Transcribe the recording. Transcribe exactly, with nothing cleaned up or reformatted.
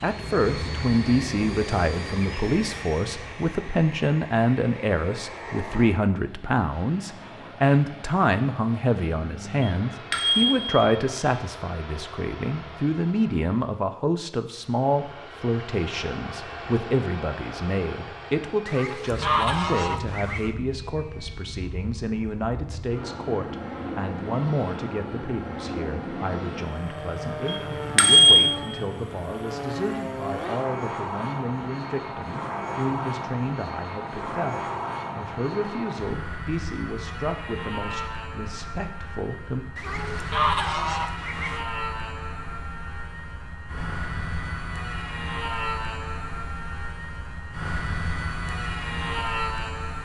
At first, Twin D C retired from the police force with a pension and an heiress with three hundred pounds, and time hung heavy on his hands, he would try to satisfy this craving through the medium of a host of small flirtations with everybody's maid. It will take just one day to have habeas corpus proceedings in a United States court, and one more to get the papers here, I rejoined pleasantly. He would wait until the bar was deserted by all but the one lingering victim whom his trained eye had picked out. At her refusal, D C was struck with the most respectful com-